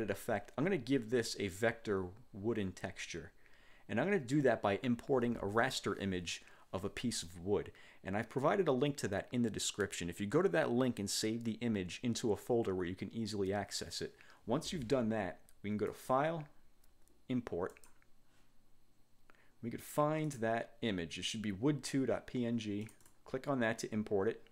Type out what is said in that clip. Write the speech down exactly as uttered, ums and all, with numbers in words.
effect, I'm going to give this a vector wooden texture. And I'm going to do that by importing a raster image of a piece of wood. And I've provided a link to that in the description. If you go to that link and save the image into a folder where you can easily access it, once you've done that, we can go to File, Import. We could find that image. It should be wood two dot P N G. Click on that to import it.